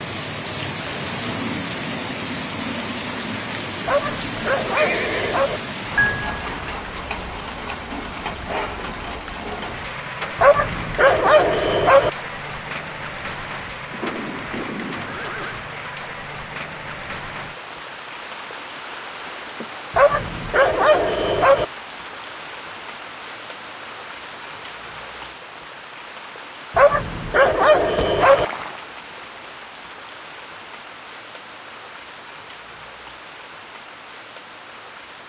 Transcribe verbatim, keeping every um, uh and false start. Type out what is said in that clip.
(no speech)